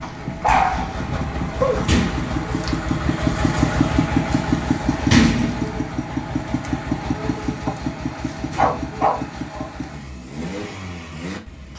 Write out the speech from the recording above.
(no speech)